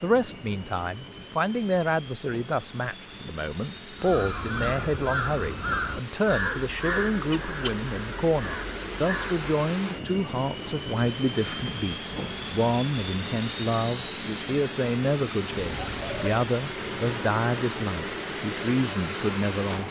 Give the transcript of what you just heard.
The rest, meantime, finding their adversary thus matched for the moment, paused in their headlong hurry, and turned to the shivering group of women in the corner. Thus were joined two hearts of widely different beat, one of intense love, which hearsay never could change; the other of dire dislike, which reason could never alter.